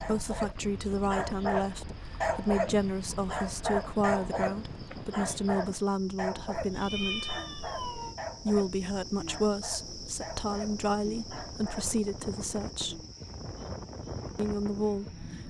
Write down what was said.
Both the factory to the right and the left had made generous offers to acquire the ground, but Mr. Milbur's landlord had been adamant. "You will be hurt much worse," said Tarling dryly, and proceeded to the search. On the wall,